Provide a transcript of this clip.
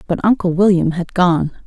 But Uncle William had gone.